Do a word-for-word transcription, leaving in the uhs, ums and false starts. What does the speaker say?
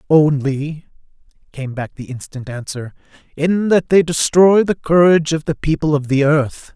"Only," came back the instant answer, "in that they destroy the courage of the people of the earth.